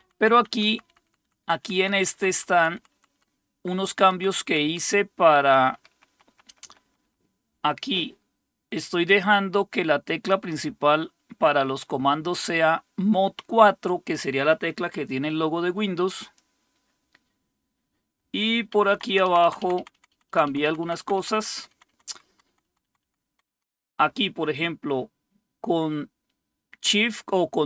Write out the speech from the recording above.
Pero aquí en este están unos cambios que hice para... Aquí estoy dejando que la tecla principal para los comandos sea Mod 4, que sería la tecla que tiene el logo de Windows. Y por aquí abajo cambié algunas cosas. Aquí, por ejemplo, con Shift o con